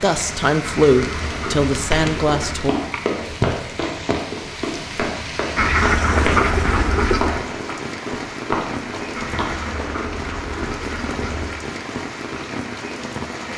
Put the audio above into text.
Thus time flew, till the sand-glass told.